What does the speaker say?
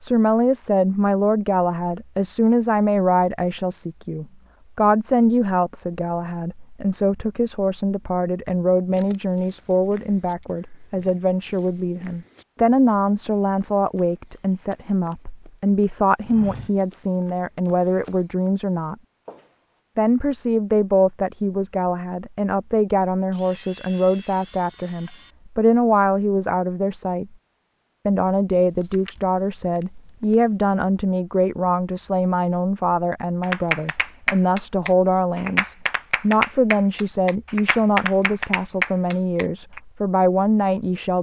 Sir Melias said, "My lord Galahad, as soon as I may ride I shall seek you." "God send you health," said Galahad, and so took his horse and departed, and rode many journeys forward and backward, as adventure would lead him. Then anon Sir Launcelot waked, and set him up, and bethought him what he had seen there, and whether it were dreams or not. Then perceived they both that he was Galahad, and up they gat on their horses, and rode fast after him, but in a while he was out of their sight. And on a day the duke's daughter said, "Ye have done unto me great wrong to slay mine own father and my brother, and thus to hold our lands. Not for then," she said, "ye shall not hold this castle for many years, for by one night ye shall